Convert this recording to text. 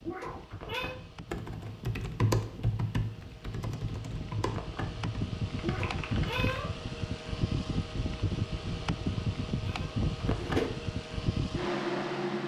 (no speech)